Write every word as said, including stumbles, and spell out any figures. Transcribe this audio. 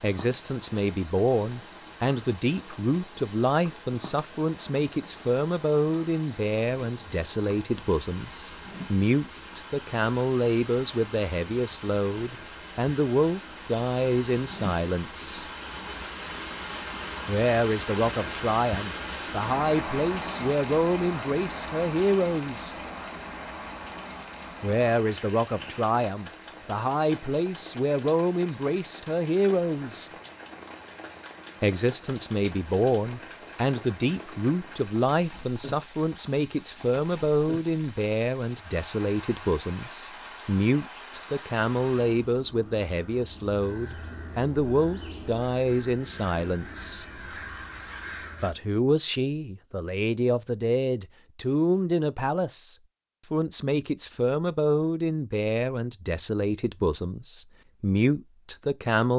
Existence may be born, and the deep root of life and sufferance make its firm abode in bare and desolated bosoms. Mute the camel labours with the heaviest load, and the wolf dies in silence. Where is the rock of triumph, the high place where Rome embraced her heroes? Where is the rock of triumph, the high place where Rome embraced her heroes? Existence may be born, and the deep root of life and sufferance make its firm abode in bare and desolated bosoms. Mute the camel labours with the heaviest load, and the wolf dies in silence. But who was she, the lady of the dead, tombed in a palace? Sufferance make its firm abode in bare and desolated bosoms. Mute the camel